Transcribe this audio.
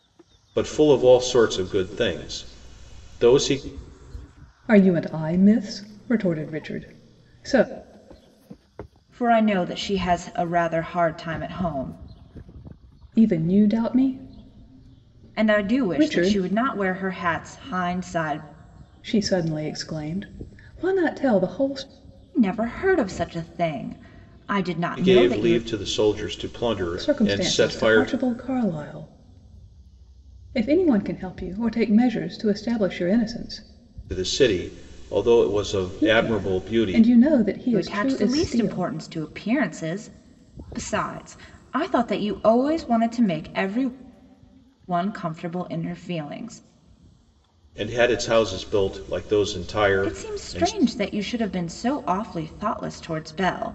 but full of all sorts of good things. Those he... Are you and I myths? Retorted Richard. So... For I know that she has a rather hard time at home. Even you doubt me? And I do wish Richard, that she would not wear her hat's hind side, she suddenly exclaimed. Why not tell the whole... Never heard of such a thing. I did not know that you... He gave leave to the soldiers to plunder and set fire... Archibald Carlyle. If anyone can help you, or take measures to establish your innocence... To the city, although it was of admirable beauty... And you know that he is true as steel. You attach the least importance to appearances. Besides, I thought that you always wanted to make everyone comfortable in her feelings. And had its houses built like those in Tyre. It seems strange that you should have been so awfully thoughtless towards Belle.